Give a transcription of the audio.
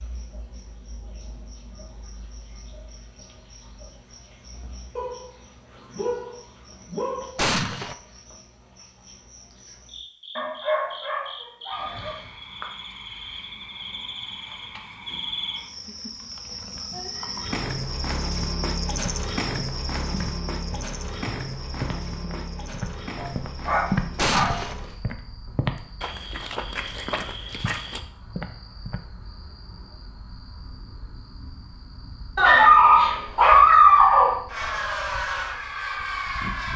(no speech)